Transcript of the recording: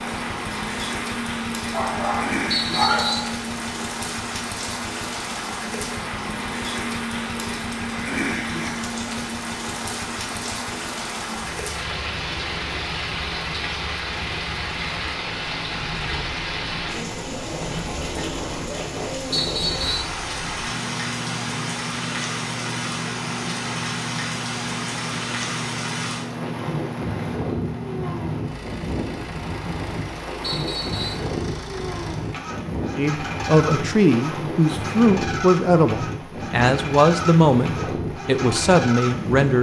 Of a tree whose fruit was edible. As was the moment, it was suddenly rendered